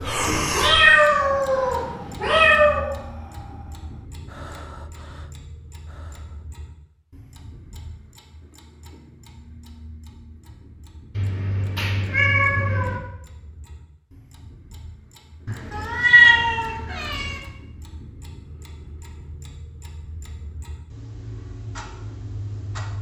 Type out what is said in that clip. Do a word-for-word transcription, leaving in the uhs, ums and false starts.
(no speech)